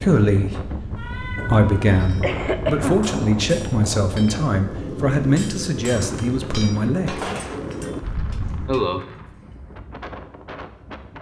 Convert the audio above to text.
Surely, I began, but fortunately checked myself in time, for I had meant to suggest that he was pulling my leg. Hello.